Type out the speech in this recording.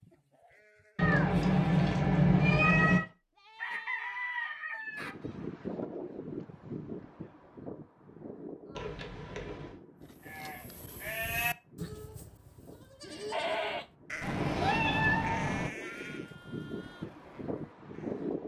(no speech)